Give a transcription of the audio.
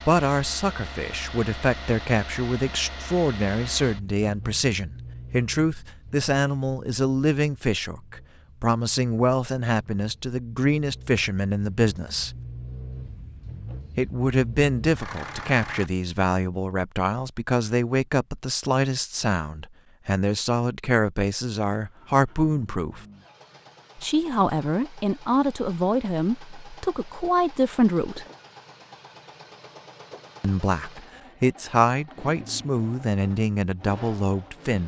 but our suckerfish would effect their capture with extraordinary certainty and precision. In truth, this animal is a living fishhook, promising wealth and happiness to the greenest fisherman in the business. It would have been difficult to capture these valuable reptiles because they wake up at the slightest sound, and their solid carapaces are harpoon-proof. She, however, in order to avoid him, took a quite different route. Black, its hide quite smooth and ending in a double-lobed fin